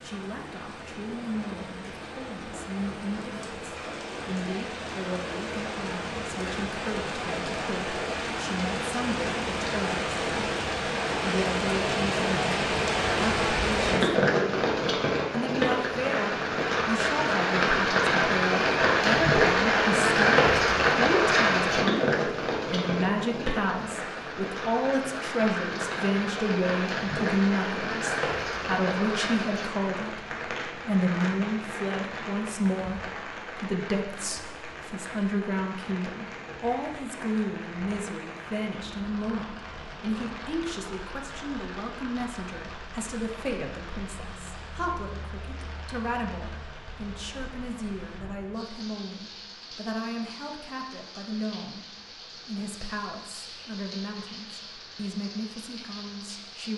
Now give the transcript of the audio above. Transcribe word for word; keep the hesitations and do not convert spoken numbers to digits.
She left off truly knowing the coldness and indifference. Indeed, there were vague inquiries which encouraged her to hope she might someday return this life. The idea of using it, occupations, and if not fair, you shall have your pockets of gold, everything is stamped three times over, and the magic palace, with all its treasures, vanished away into the nothingness, out of which he had called it, and the moon fled once more to the depths of his underground kingdom. All his gloom and misery vanished in a moment, and he anxiously questioned the welcome messenger as to the fate of the princess. Hop, little cricket, to Ratibor, and chirp in his ear that I love him only, but that I am held captive by the gnome in his palace under the mountains. These magnificent garments she